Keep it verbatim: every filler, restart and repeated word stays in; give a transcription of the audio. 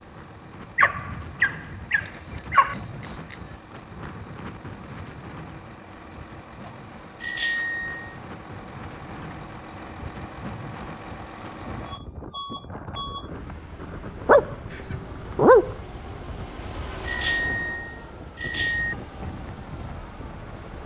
(no speech)